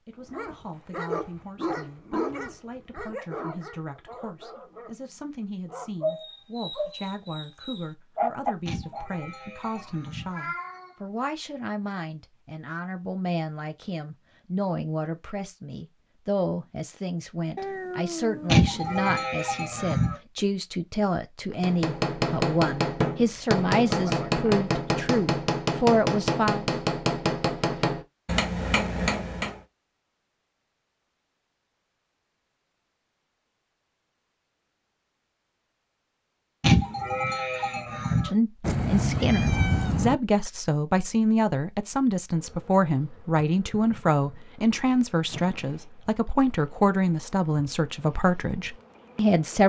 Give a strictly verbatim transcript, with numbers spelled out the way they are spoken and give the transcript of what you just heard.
It was not a halt the galloping horse made, but only a slight departure from his direct course, as if something he had seen, wolf, jaguar, cougar, or other beast of prey, had caused him to shy. For why should I mind an honorable man like him knowing what oppressed me, though, as things went, I certainly should not, as he said, choose to tell it to any but one. His surmises proved true, for it was found and Skinner. Zeb guessed so by seeing the other at some distance before him, riding to and fro in transverse stretches, like a pointer quartering the stubble in search of a partridge. He had several